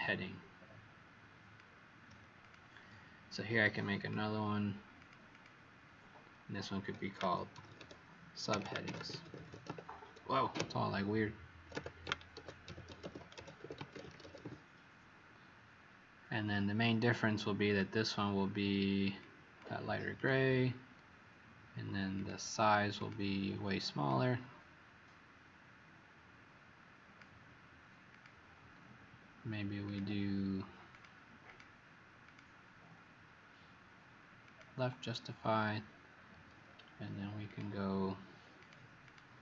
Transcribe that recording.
heading. So here I can make another one, and this one could be called subheadings. Whoa, it's all like weird. And then the main difference will be that this one will be that lighter gray, and then the size will be way smaller. Maybe we do left justified, and then we can go